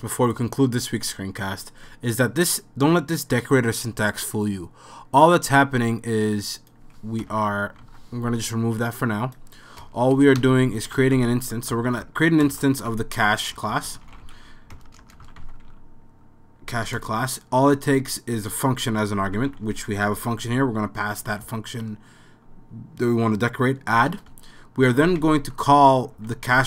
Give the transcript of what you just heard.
before we conclude this week's screencast is that don't let this decorator syntax fool you. All that's happening is I'm going to just remove that for now. All we are doing is creating an instance. So we're going to create an instance of the cache class, cacher class. All it takes is a function as an argument, which we have a function here. We're going to pass that function that we want to decorate, add. We are then going to call the cache